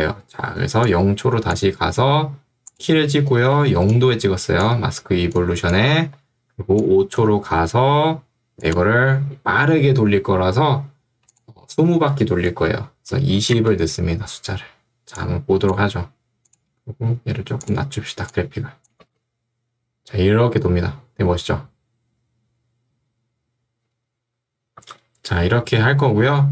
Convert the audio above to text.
자, 그래서 0초로 다시 가서 키를 찍고요. 0도에 찍었어요. 마스크 이볼루션에. 그리고 5초로 가서 이거를 빠르게 돌릴 거라서 20바퀴 돌릴 거예요. 그래서 20을 넣습니다. 숫자를. 자, 한번 보도록 하죠. 그리고 얘를 조금 낮춥시다. 그래픽을. 자, 이렇게 돕니다. 되게 멋있죠? 자, 이렇게 할 거고요.